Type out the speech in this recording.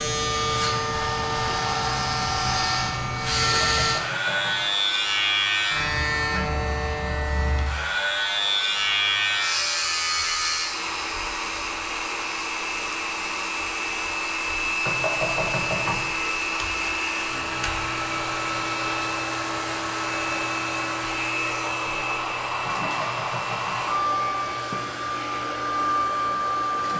(no speech)